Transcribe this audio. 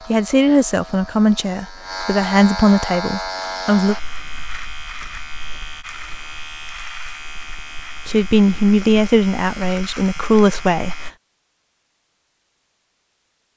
She had seated herself on a common chair, with her hands upon the table, and was looking. She had been humiliated and outraged in the cruellest way.